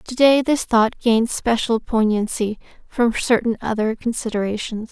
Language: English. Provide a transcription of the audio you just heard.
Today, this thought gains special poignancy from certain other considerations.